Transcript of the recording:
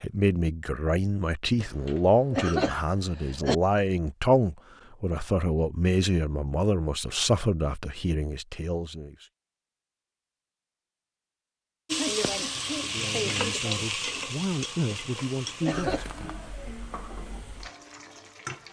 It made me grind my teeth and long to get my hands on his lying tongue, when I thought of what Maisie and my mother must have suffered after hearing his tales. Why on earth would you want to do that?